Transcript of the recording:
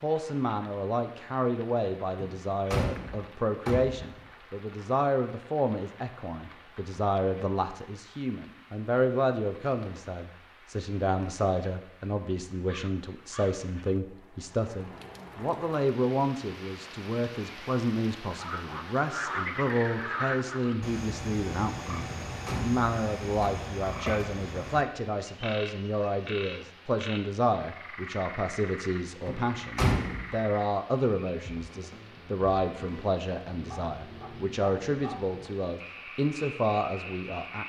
Horse and man are alike carried away by the desire of procreation, but the desire of the former is equine, the desire of the latter is human. I'm very glad you have come, he said, sitting down beside her, and obviously wishing to say something, he stuttered. What the labourer wanted was to work as pleasantly as possible, with rest and above all, carelessly and heedlessly without thinking. The manner of life you have chosen is reflected, I suppose, in your ideas, pleasure and desire, which are passivities or passions. There are other emotions derived from pleasure and desire, which are attributable to love, insofar as we are